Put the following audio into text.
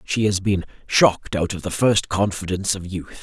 She has been shocked out of the first confidence of youth.